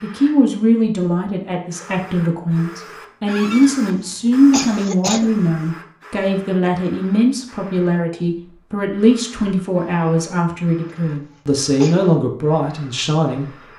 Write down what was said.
The king was really delighted at this act of the queen's, and the incident soon becoming widely known gave the latter immense popularity for at least 24 hours after it occurred. The sea, no longer bright and shining,